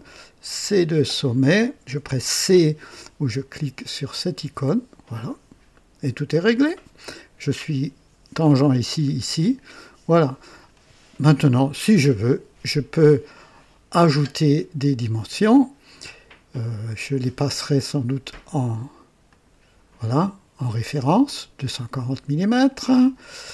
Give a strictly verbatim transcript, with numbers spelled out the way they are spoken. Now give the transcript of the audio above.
C de sommet, je presse C ou je clique sur cette icône, voilà, et tout est réglé. Je suis tangent ici, ici, voilà. Maintenant, si je veux, je peux ajouter des dimensions, euh, je les passerai sans doute en, voilà, en référence, deux cent quarante millimètres,